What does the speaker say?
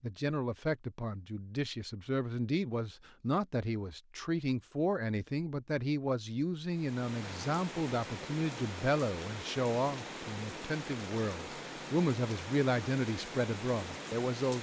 The general effect upon judicious observers, indeed, was not that he was treating for anything, but that he was using an unexampled opportunity to bellow and show off to an attentive world. Rumors of his real identity spread abroad. There was those